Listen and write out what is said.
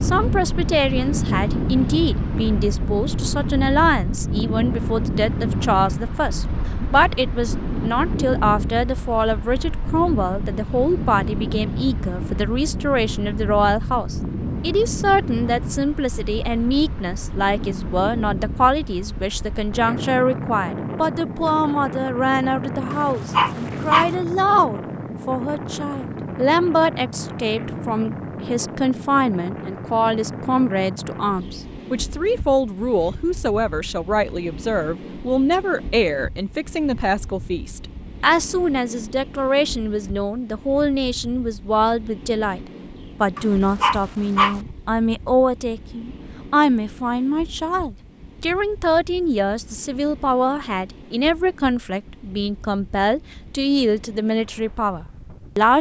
Some Presbyterians had indeed been disposed to such an alliance even before the death of Charles I, but it was not till after the fall of Richard Cromwell that the whole party became eager for the restoration of the royal house. It is certain that simplicity and meekness, like his, were not the qualities which the conjuncture required. But the poor mother ran out of the house and cried aloud for her child. Lambert escaped from his confinement and called his comrades to arms. Which threefold rule whosoever shall rightly observe will never err in fixing the Paschal feast. As soon as his declaration was known, the whole nation was wild with delight. "But do not stop me now. I may overtake him. I may find my child." During 13 years the civil power had, in every conflict, been compelled to yield to the military power.